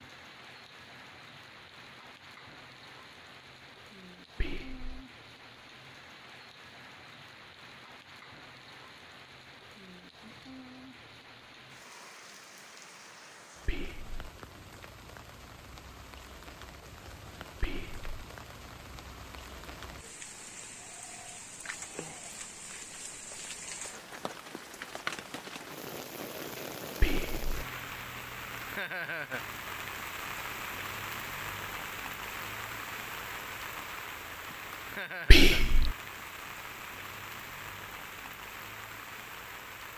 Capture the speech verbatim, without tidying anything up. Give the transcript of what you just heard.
B. B. B. B. B.